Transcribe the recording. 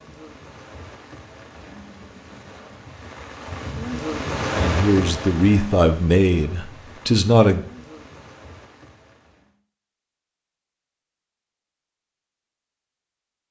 And here's the wreath I've made. 'Tis not a